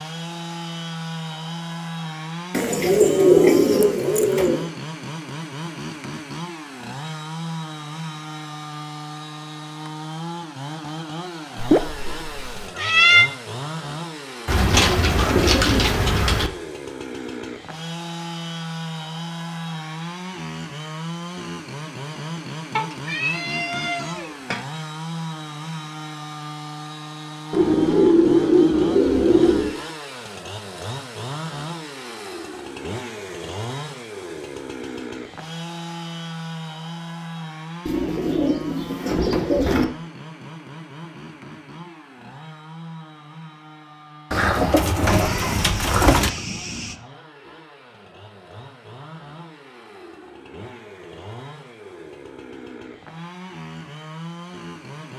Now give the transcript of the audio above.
(no speech)